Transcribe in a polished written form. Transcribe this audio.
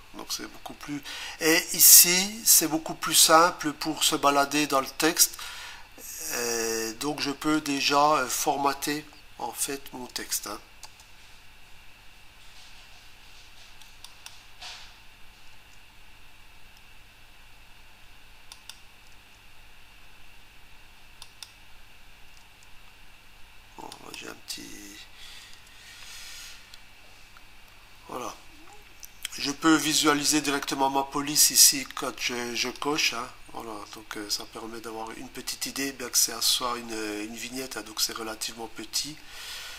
Donc c'est beaucoup plus... Et ici, c'est beaucoup plus simple pour se balader dans le texte. Donc je peux déjà formater en fait mon texte. Hein. Bon, j'ai un petit... Voilà. Je peux visualiser directement ma police ici quand je coche. Hein. Voilà, donc ça permet d'avoir une petite idée, bien que c'est soit une vignette, hein, donc c'est relativement petit.